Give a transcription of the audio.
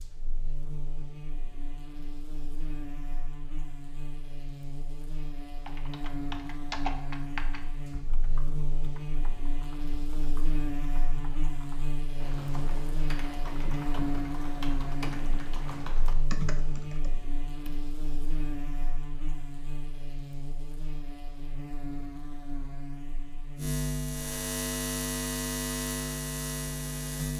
(no speech)